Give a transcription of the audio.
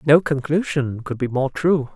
No conclusion could be more true.